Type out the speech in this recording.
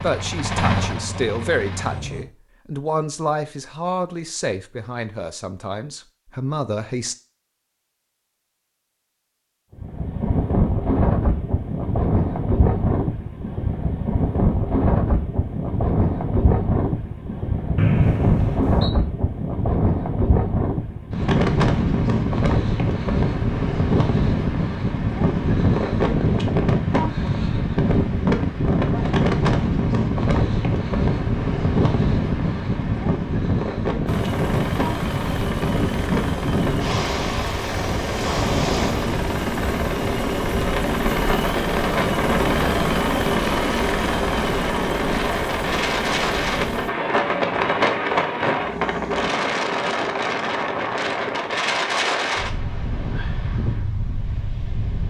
But she's touchy still, very touchy, and one's life is hardly safe behind her sometimes. Her mother